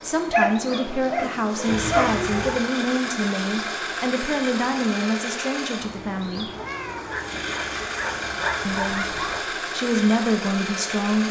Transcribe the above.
Sometimes you would appear at the house in disguise and give a new name to the maid, and appear in the dining room as a stranger to the family. And then, she was never going to be strong.